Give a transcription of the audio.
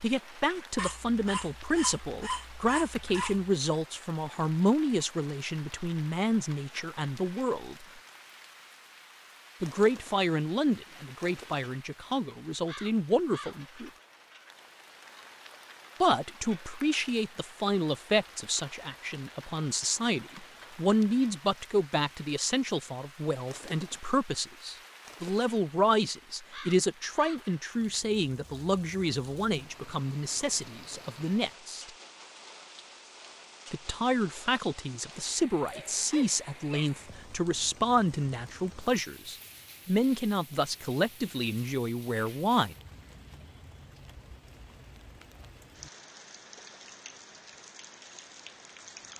To get back to the fundamental principle, gratification results from a harmonious relation between man's nature and the world. The Great Fire in London and the Great Fire in Chicago resulted in wonderful improvement. But to appreciate the final effects of such action upon society, one needs but to go back to the essential thought of wealth and its purposes. The level rises. It is a trite and true saying that the luxuries of one age become the necessities of the next. The tired faculties of the Sybarites cease at length to respond to natural pleasures. Men cannot thus collectively enjoy rare wine.